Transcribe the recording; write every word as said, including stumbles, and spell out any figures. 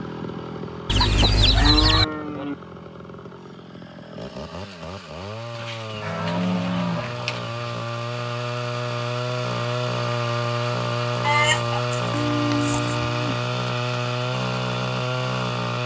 (no speech)